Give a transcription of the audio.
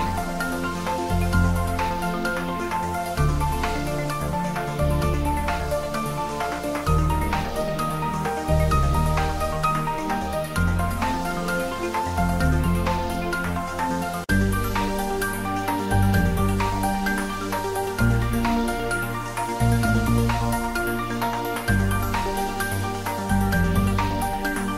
(no speech)